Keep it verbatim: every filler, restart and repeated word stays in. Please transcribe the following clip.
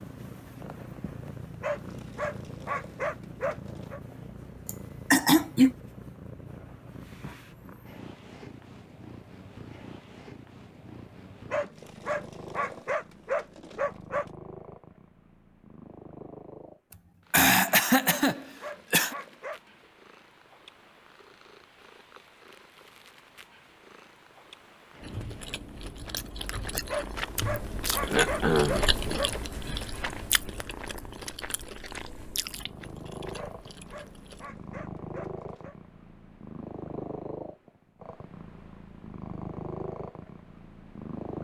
(no speech)